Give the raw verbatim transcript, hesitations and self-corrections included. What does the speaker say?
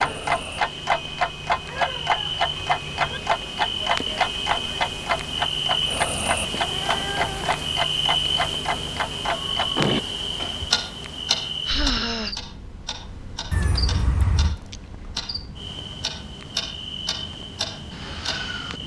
(no speech)